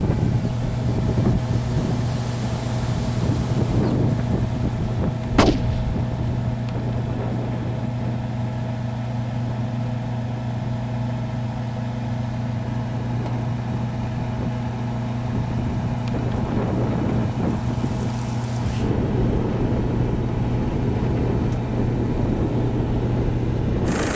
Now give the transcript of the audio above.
(no speech)